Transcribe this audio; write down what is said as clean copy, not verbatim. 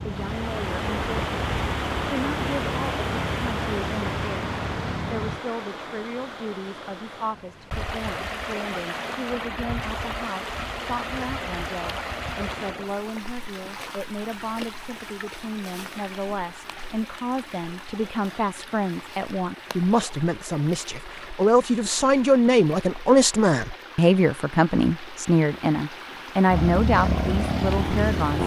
The young lawyer insisted. To not give all of his country in the air. There were still the trivial duties of his office to perform. Brandon, who was again at the house, sought her out one day, and said low in her ear. It made a bond of sympathy between them, nevertheless, and caused them to become fast friends at once. You must have meant some mischief, or else you'd have signed your name like an honest man. Behavior for company, sneered Enna, and I've no doubt these little paragons